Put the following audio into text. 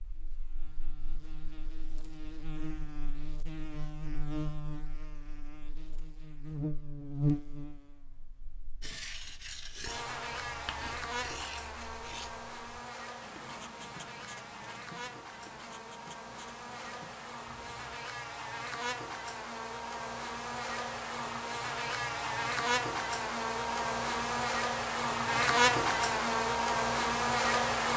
(no speech)